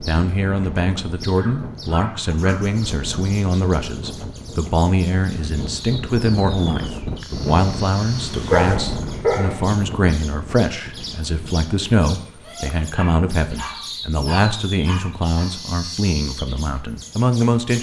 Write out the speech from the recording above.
Down here on the banks of the Jordan, larks and redwings are swinging on the rushes. The balmy air is instinct with immortal life. Wildflowers, the grass, and the farmer's grain are fresh, as if, like the snow, they had come out of heaven, and the last of the angel clouds are fleeing from the mountain. Among the most